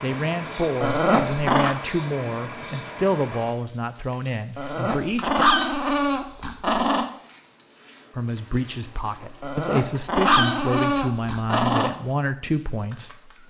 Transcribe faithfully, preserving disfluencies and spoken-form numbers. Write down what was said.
They ran four, and then they ran two more, and still the ball was not thrown in. And for each from his breeches pocket, with a suspicion floating through my mind that at one or two points,